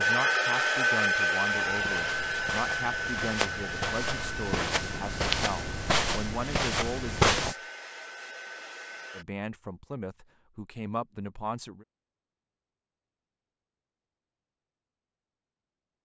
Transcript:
not half begun to wander over it, not half begun to hear the pleasant stories it has to tell, when one is as old as this. The band from Plymouth who came up the Neponset River